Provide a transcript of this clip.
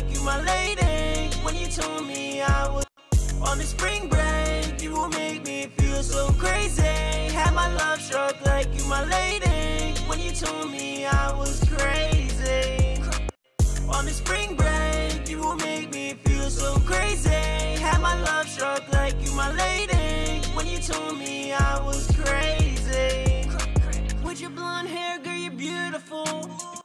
You my lady, when you told me I was on the spring break, you will make me feel so crazy. Had my love struck like you my lady, when you told me I was crazy. On the spring break, you will make me feel so crazy. Had my love struck like you my lady, when you told me I was crazy. With your blonde hair, girl, you're beautiful.